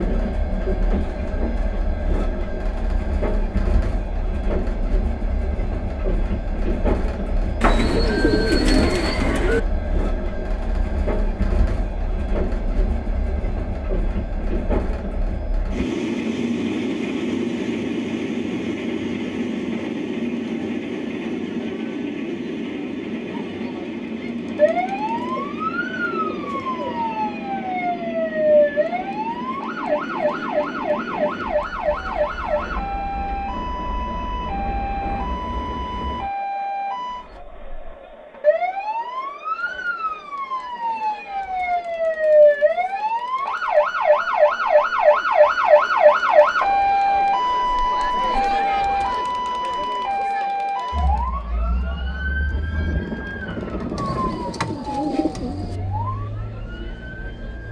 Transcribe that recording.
(no speech)